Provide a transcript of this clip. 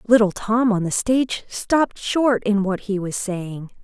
Little Tom on the stage stopped short in what he was saying.